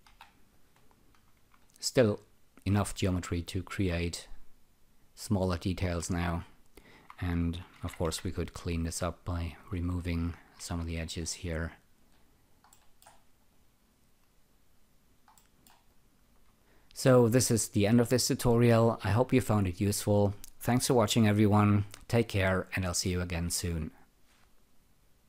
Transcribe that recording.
Still enough geometry to create smaller details now. And of course we could clean this up by removing some of the edges here. So this is the end of this tutorial. I hope you found it useful. Thanks for watching everyone. Take care, and I'll see you again soon.